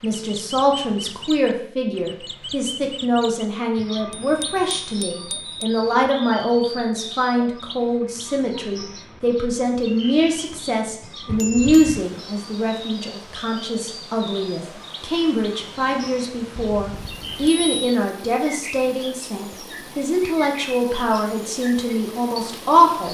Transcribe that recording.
Mr. Saltram's queer figure, his thick nose and hanging lip were fresh to me. In the light of my old friend's fine, cold symmetry, they presented mere success and amusing as the refuge of conscious ugliness. Cambridge, 5 years before, even in our devastating set, his intellectual power had seemed to me almost awful.